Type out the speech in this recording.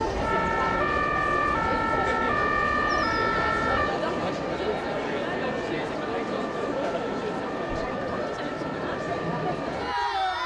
(no speech)